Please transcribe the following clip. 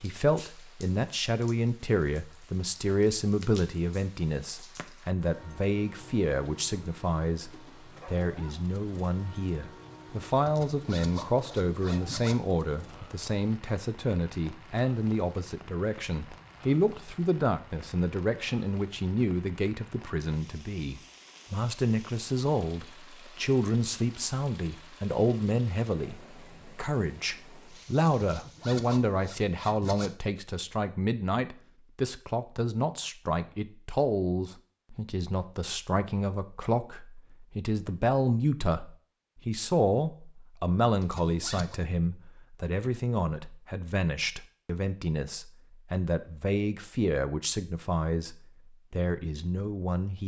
He felt in that shadowy interior the mysterious immobility of emptiness, and that vague fear which signifies, "There is no one here." The files of men crossed over in the same order, with the same taciturnity, and in the opposite direction. He looked through the darkness in the direction in which he knew the gate of the prison to be. "Master Nicless is old. Children sleep soundly, and old men heavily. Courage! Louder! No wonder I said how long it takes to strike midnight. This clock does not strike, it tolls. It is not the striking of a clock, it is the bell muter." He saw, a melancholy sight to him, that everything on it had vanished of emptiness, and that vague fear which signifies, "There is no one here."